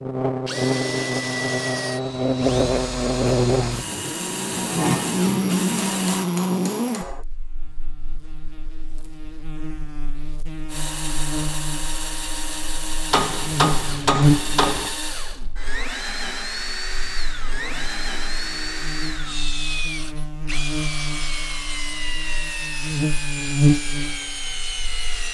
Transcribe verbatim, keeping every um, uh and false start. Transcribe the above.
(no speech)